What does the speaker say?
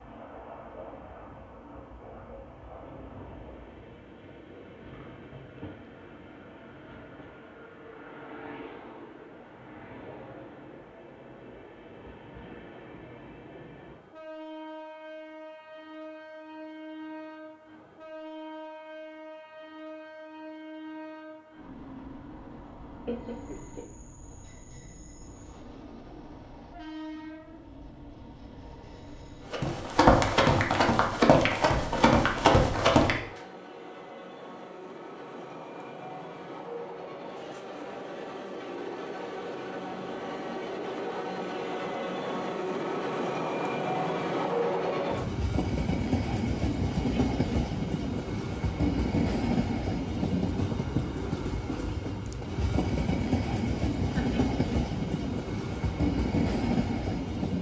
(no speech)